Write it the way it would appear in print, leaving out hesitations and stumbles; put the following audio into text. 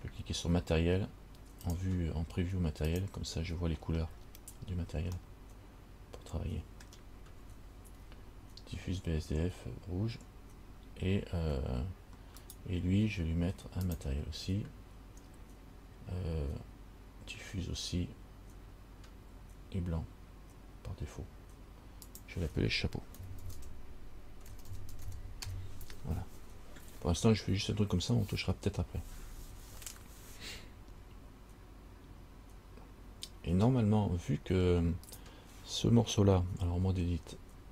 Je vais cliquer sur matériel, en preview matériel, comme ça je vois les couleurs du matériel pour travailler. Diffuse BSDF rouge, et lui je vais lui mettre un matériel aussi, diffuse aussi, et blanc par défaut. Je vais l'appeler chapeau. Voilà. Pour l'instant je fais juste un truc comme ça, on touchera peut-être après. Et normalement, vu que ce morceau là, alors mode edit,